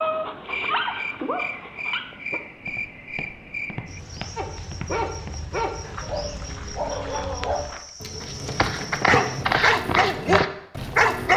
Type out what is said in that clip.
(no speech)